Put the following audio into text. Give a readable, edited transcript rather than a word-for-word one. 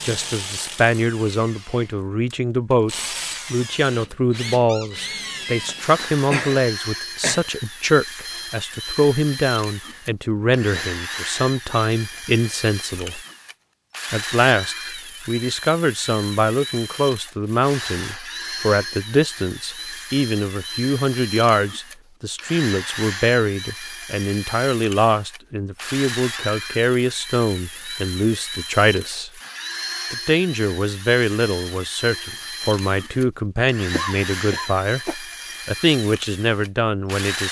Just as the Spaniard was on the point of reaching the boat, Luciano threw the balls. They struck him on the legs with such a jerk as to throw him down and to render him for some time insensible. At last we discovered some by looking close to the mountain, for at the distance, even of a few 100 yards, the streamlets were buried and entirely lost in the friable calcareous stone and loose detritus. The danger was very little, was certain, for my 2 companions made a good fire, a thing which is never done when it is